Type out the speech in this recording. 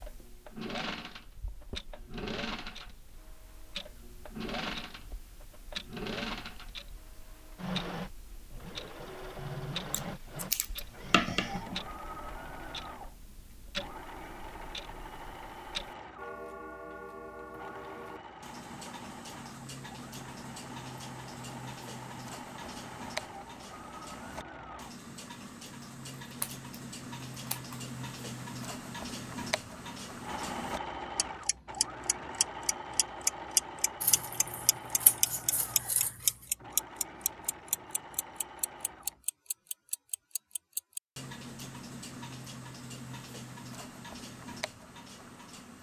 (no speech)